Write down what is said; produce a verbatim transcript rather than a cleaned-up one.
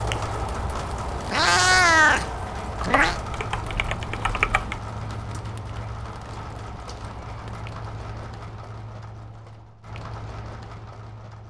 (no speech)